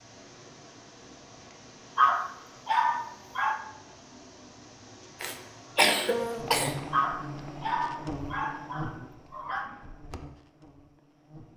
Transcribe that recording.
(no speech)